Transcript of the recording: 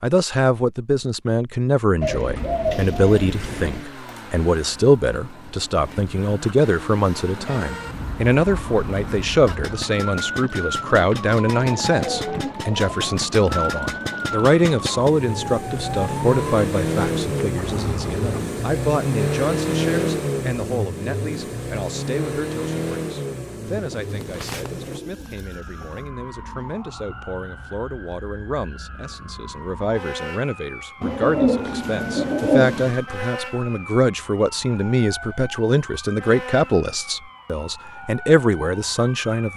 I thus have what the businessman can never enjoy, an ability to think, and what is still better, to stop thinking altogether for months at a time. In another fortnight, they shoved her, the same unscrupulous crowd, down to 9 cents, and Jefferson still held on. The writing of solid, instructive stuff fortified by facts and figures is easy enough. I've bought in Johnson shares and the whole of Netley's, and I'll stay with her till she breaks. Then, as I think I said, Mr. Smith came in every morning, and there was a tremendous outpouring of Florida water and rums, essences and revivers and renovators, regardless of expense. In fact, I had perhaps borne him a grudge for what seemed to me his perpetual interest in the great capitalists. And everywhere the sunshine of